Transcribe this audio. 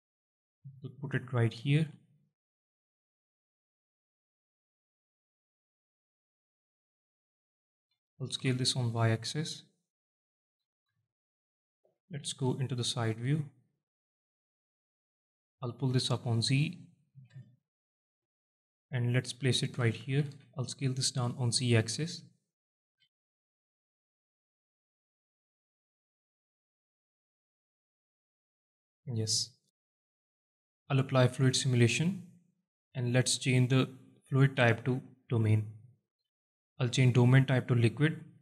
Put it right here. I'll scale this on y-axis. Let's go into the side view. I'll pull this up on Z and let's place it right here. I'll scale this down on Z axis. Yes. I'll apply fluid simulation and let's change the fluid type to domain. I'll change domain type to liquid